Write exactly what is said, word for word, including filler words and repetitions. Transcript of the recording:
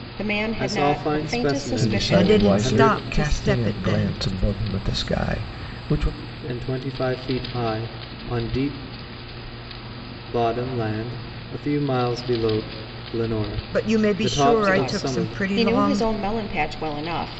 The man had not the faintest suspicion. I didn't stop to step at them. Glance above him at the sky, which was and twenty-five feet high, on deep bottom land, a few miles below Glenora. But you may be sure I took some pretty long... He knew his own melon patch well enough.